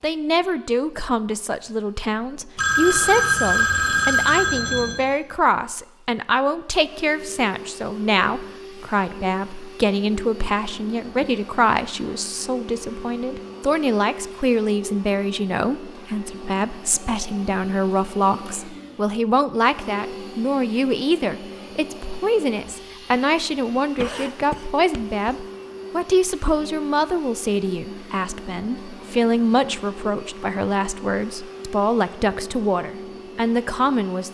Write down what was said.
They never do come to such little towns. You said so, and I think you were very cross, and I won't take care of Sanch so now, cried Bab, getting into a passion yet ready to cry, she was so disappointed. Thorny likes queer leaves and berries, you know, answered Bab, spatting down her rough locks. Well, he won't like that, nor you either. It's poisonous, and I shouldn't wonder if you'd got poisoned, Bab. What do you suppose your mother will say to you? Asked Ben, feeling much reproached by her last words. Ball like ducks to water, and the common was